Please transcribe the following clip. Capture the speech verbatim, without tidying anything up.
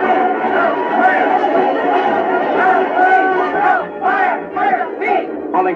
(no speech)